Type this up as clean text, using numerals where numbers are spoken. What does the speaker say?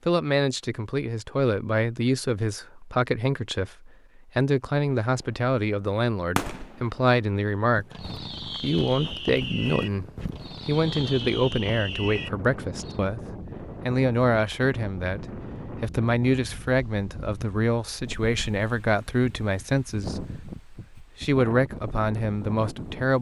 Philip managed to complete his toilet by the use of his pocket handkerchief, and declining the hospitality of the landlord, implied in the remark, "You won't take nothing." He went into the open air to wait for breakfast with, and Leonora assured him that, if the minutest fragment of the real situation ever got through to my senses, she would wreak upon him the most terrible